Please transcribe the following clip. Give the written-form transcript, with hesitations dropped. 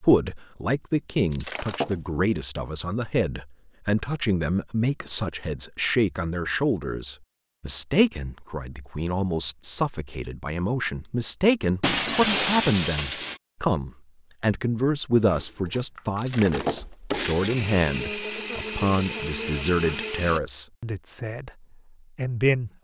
would, like the king, touch the greatest of us on the head, and touching them make such heads shake on their shoulders." "Mistaken!" cried the Queen, almost suffocated by emotion. "Mistaken! What has happened, then?" "Come and converse with us for just 5 minutes, sword in hand, upon this deserted terrace," it said, and then